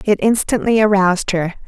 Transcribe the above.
It instantly aroused her,